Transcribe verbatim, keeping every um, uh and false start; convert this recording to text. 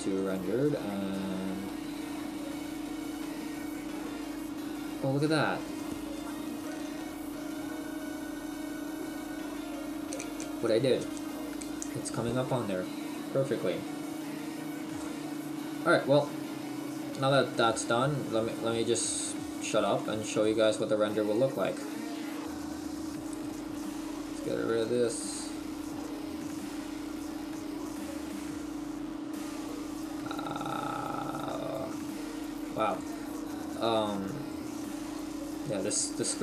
two rendered, and oh, look at that. What I did. It's coming up on there perfectly. Alright, well, now that that's done, let me, let me just shut up and show you guys what the render will look like. Let's get rid of this. Uh, wow. Um, yeah, this, this